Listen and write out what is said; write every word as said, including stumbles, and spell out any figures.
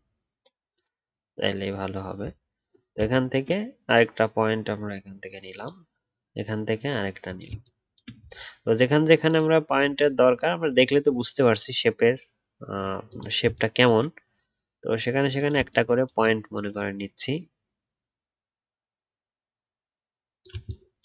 তাইলেই ভালো হবে। এখান থেকে আরেকটা পয়েন্ট আমরা এখান থেকে নিলাম, এখান থেকে আরেকটা নিলাম। তো যেখানে যেখানে আমরা পয়েন্টের দরকার আমরা দেখলে তো বুঝতে পারছি শেপের শেপটা কেমন। তো সেখানে সেখানে একটা করে পয়েন্ট মনে করে নিচ্ছি।